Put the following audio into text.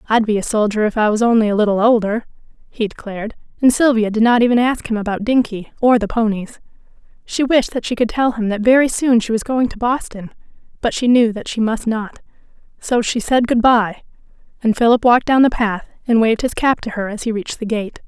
"I'd be a soldier if I was only a little older," he declared, and Sylvia did not even ask him about Dinky or the ponies. She wished that she could tell him that very soon she was going to Boston, but she knew that she must not. So she said goodbye, and Philip walked down the path and waved his cap to her as he reached the gate.